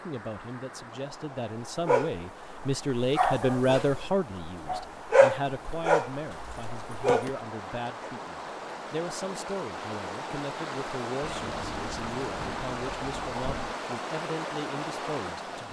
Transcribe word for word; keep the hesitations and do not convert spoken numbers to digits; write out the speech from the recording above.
about him that suggested that in some way Mister Lake had been rather hardly used, and had acquired merit by his behavior under bad treatment. There was some story, however, connected with the war services in Europe upon which Mister Lamont was evidently indisposed to